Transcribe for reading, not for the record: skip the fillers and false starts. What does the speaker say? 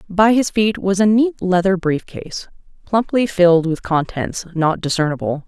By his feet was a neat leather briefcase, plumply filled with contents not discernible.